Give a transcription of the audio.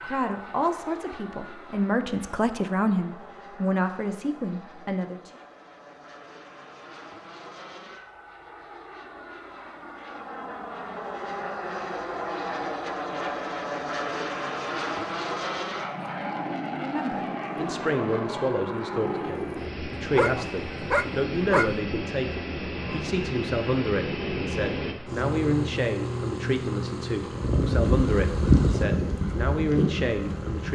A crowd of all sorts of people and merchants collected round him. One offered a sequin, another 2. In spring, when the swallows and the storks came, the tree asked them, "Don't you know where they've been taken?" He seated himself under it and said, "Now we are in the shade, and the tree can listen too." Himself under it and said, "Now we are in the shade, and the tree